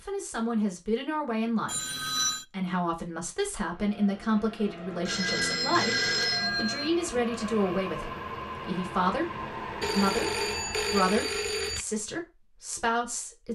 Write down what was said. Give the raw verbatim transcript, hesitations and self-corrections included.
often as someone has been in our way in life, and how often must this happen in the complicated relationships of life, the dream is ready to do away with him, be he father, mother, brother, sister, spouse, et cetera.